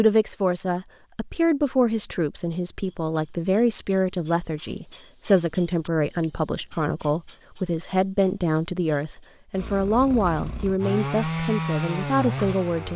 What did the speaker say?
Ludovic Sforza appeared before his troops and his people like the very spirit of lethargy, says a contemporary unpublished chronicle, with his head bent down to the earth, and for a long while he remained thus pensive and without a single word to